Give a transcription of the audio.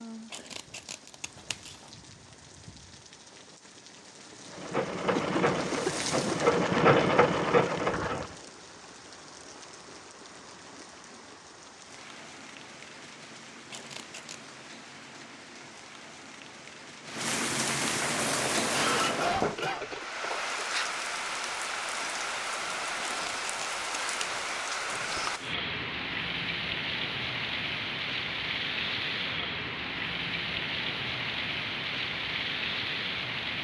(no speech)